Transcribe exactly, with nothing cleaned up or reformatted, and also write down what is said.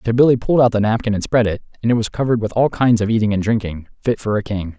So Billy pulled out the napkin and spread it, and it was covered with all kinds of eating and drinking, fit for a king.